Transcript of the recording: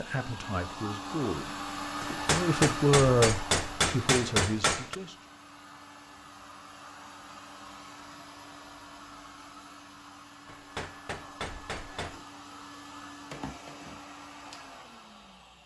appetite was good. And if it were to falter his suggestion.